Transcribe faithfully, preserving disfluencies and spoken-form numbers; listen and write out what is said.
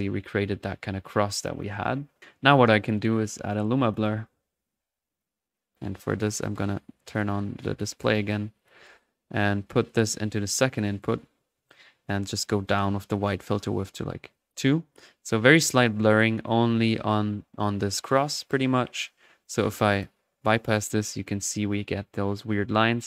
We recreated that kind of cross that we had. Now what I can do is add a Luma blur. And for this, I'm going to turn on the display again and put this into the second input and just go down with the white filter width to like two. So very slight blurring only on, on this cross pretty much. So if I bypass this, you can see we get those weird lines.